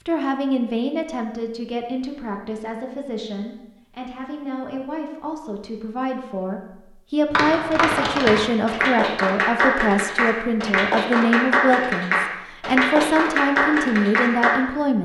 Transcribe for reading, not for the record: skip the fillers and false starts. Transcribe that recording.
After having in vain attempted to get into practice as a physician, and having now a wife also to provide for, he applied for the situation of corrector of the press to a printer of the name of Wilkins, and for some time continued in that employment.